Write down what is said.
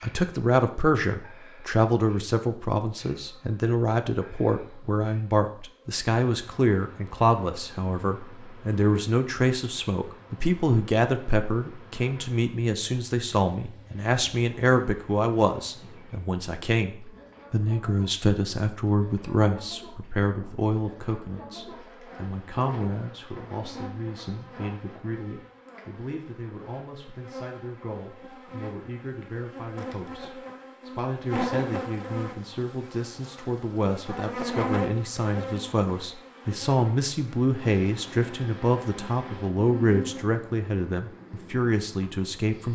I took the route of Persia, traveled over several provinces, and then arrived at a port, where I embarked. The sky was clear and cloudless, however, and there was no trace of smoke. The people who gathered pepper came to meet me as soon as they saw me, and asked me in Arabic who I was, and whence I came. The negroes fed us afterward with rice prepared with oil of cocoanuts, and my comrades, who had lost their reason, ate of it greedily. They believed that they were almost within sight of their goal, and they were eager to verify their hopes. Spotted Deer said that he had gone a considerable distance toward the west without discovering any signs of his foes. They saw a misty blue haze drifting above the top of a low ridge directly ahead of them, and furiously to escape from